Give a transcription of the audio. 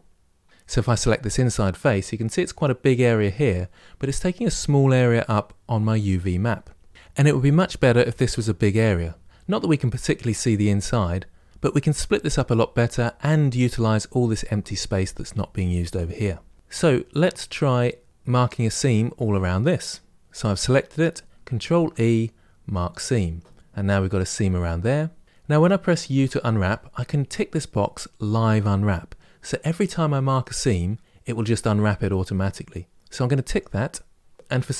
So if I select this inside face, you can see it's quite a big area here, but it's taking a small area up on my UV map. And it would be much better if this was a big area. Not that we can particularly see the inside, but we can split this up a lot better and utilize all this empty space that's not being used over here. So let's try marking a seam all around this. So I've selected it, Control E, mark seam. And now we've got a seam around there. Now when I press U to unwrap, I can tick this box Live Unwrap. So every time I mark a seam, it will just unwrap it automatically. So I'm going to tick that. And for